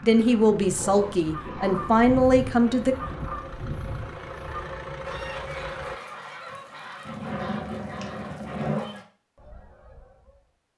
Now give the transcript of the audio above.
then he will be sulky and finally come to the...